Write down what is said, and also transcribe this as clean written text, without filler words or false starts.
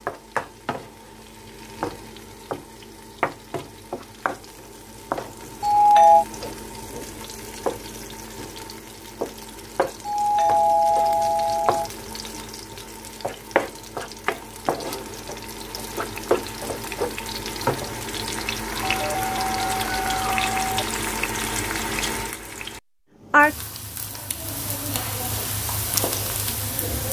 Our